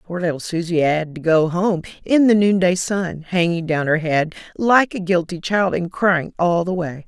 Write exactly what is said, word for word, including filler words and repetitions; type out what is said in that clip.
Poor little Susie had to go home in the noonday sun, hanging down her head like a guilty child and crying all the way.